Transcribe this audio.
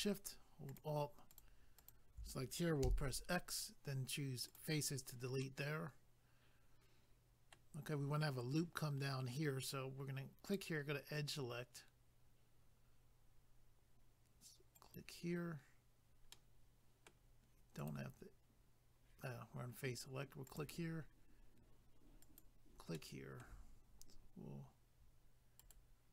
Shift, hold Alt, select here, we'll press X, then choose faces to delete there. Okay, we want to have a loop come down here, so we're going to click here, go to Edge Select. Click here. Don't have to, we're on Face Select, we'll click here. Click here. We'll